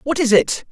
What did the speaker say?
What is it?